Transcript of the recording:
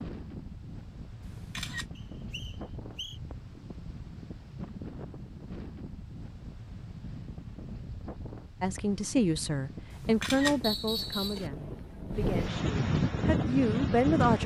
Asking to see you, sir. And Colonel Beckles come again. Began she. Have you been with Audrey?